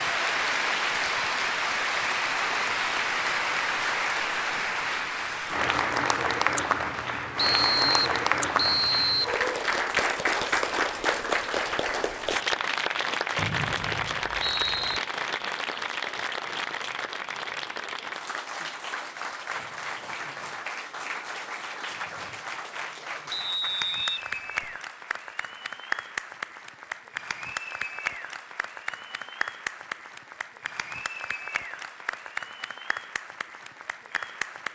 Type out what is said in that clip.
(no speech)